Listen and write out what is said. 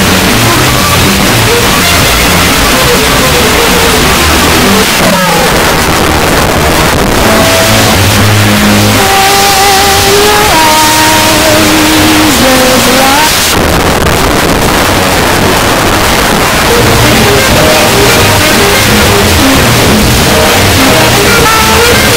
(no speech)